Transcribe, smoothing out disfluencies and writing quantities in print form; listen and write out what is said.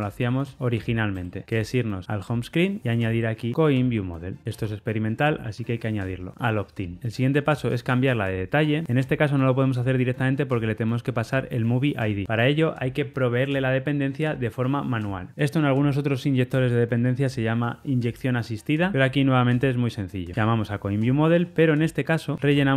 lo hacíamos originalmente, que es irnos al home screen y añadir aquí CoinViewModel. Esto es experimental, así que hay que añadirlo al opt-in. El siguiente paso es cambiarla de detalle. En este caso no lo podemos hacer directamente porque le tenemos que pasar el Movie ID. Para ello hay que proveerle la dependencia de forma manual. Esto en algunos otros inyectores de dependencia se llama inyección asistida, pero aquí nuevamente es muy sencillo. Llamamos a CoinViewModel, pero en este caso rellenamos